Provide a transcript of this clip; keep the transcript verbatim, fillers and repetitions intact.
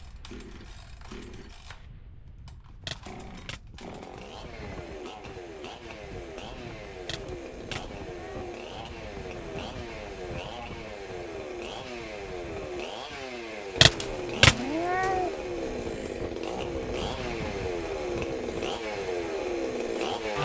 (no speech)